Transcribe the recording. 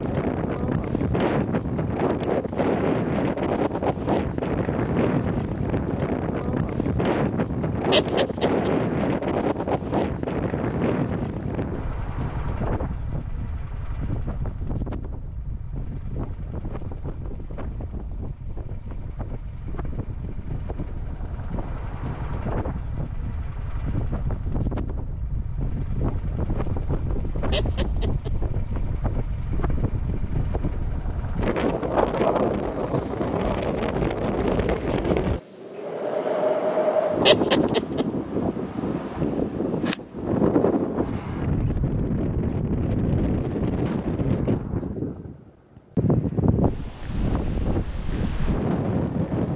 (no speech)